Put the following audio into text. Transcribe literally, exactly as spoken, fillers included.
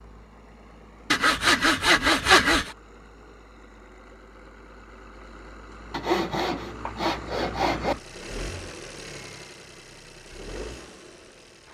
(no speech)